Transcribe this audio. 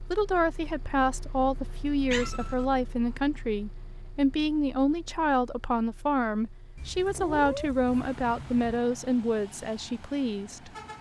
Little Dorothy had passed all the few years of her life in the country, and being the only child upon the farm, she was allowed to roam about the meadows and woods as she pleased.